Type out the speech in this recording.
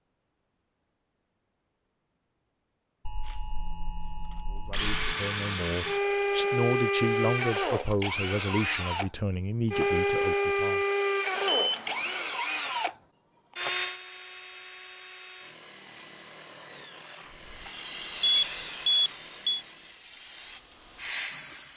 Worried to hear no more, nor did she longer oppose her resolution of returning immediately to Oakley Park.